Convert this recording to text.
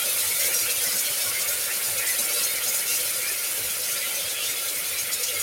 (no speech)